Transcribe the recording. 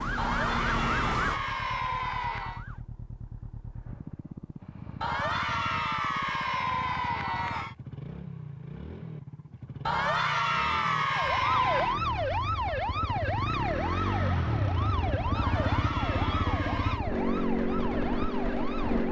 (no speech)